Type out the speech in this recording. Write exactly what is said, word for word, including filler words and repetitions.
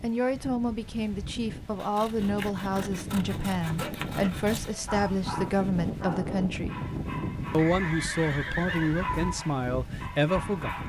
and Yoritomo became the chief of all the noble houses in Japan and first established the government of the country. No one who saw her parting look and smile ever forgot